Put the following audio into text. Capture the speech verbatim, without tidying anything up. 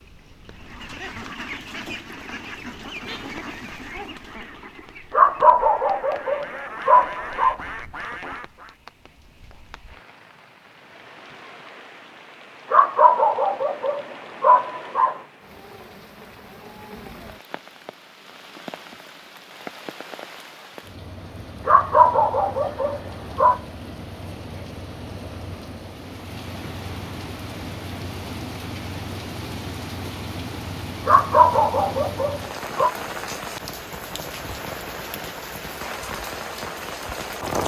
(no speech)